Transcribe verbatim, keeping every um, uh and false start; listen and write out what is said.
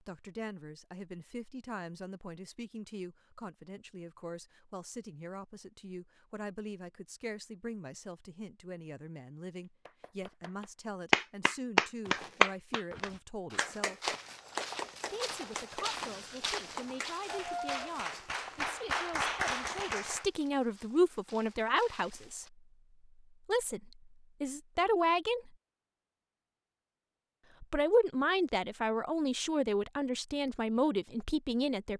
Doctor Danvers, I have been fifty times on the point of speaking to you, confidentially of course, while sitting here opposite to you, what I believe I could scarcely bring myself to hint to any other man living. Yet I must tell it, and soon too, or I fear it will have told itself. Fancy what the Cotswolds will think when they drive into their yard and see a girl's head and shoulders sticking out of the roof of one of their outhouses. Listen, is that a wagon? But I wouldn't mind that if I were only sure they would understand my motive in peeping in at their